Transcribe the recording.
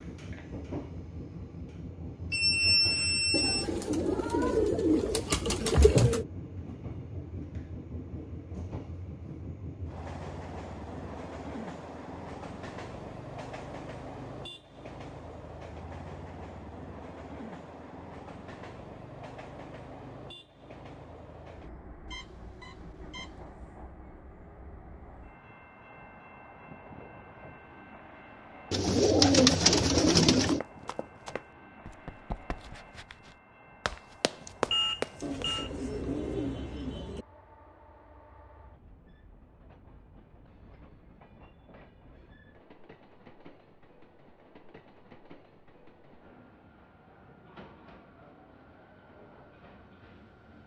(no speech)